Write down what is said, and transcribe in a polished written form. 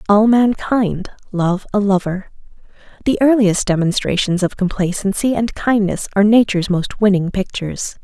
All mankind love a lover. The earliest demonstrations of complacency and kindness are nature's most winning pictures.